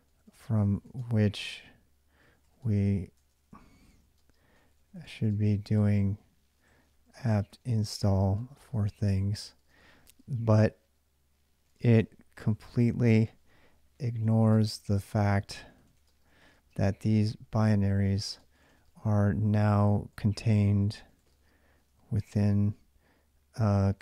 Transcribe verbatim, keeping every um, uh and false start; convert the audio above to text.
from which we should be doing apt install for things, but it completely ignores the fact that these binaries are now contained within a